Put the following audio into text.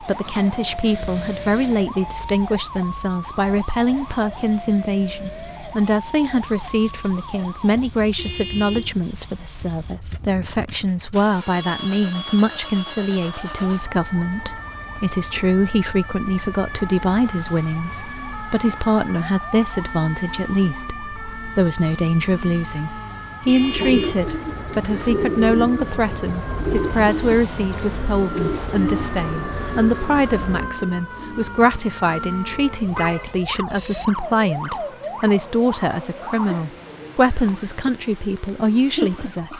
but the Kentish people had very lately distinguished themselves by repelling Perkin's invasion, and as they had received from the king many gracious acknowledgments for this service, their affections were by that means much conciliated to his government. It is true he frequently forgot to divide his winnings, but his partner had this advantage at least: there was no danger of losing. He entreated, but as he could no longer threaten, his prayers were received with coldness and disdain, and the pride of Maximin was gratified in treating Diocletian as a suppliant, and his daughter as a criminal. Weapons as country people are usually possessed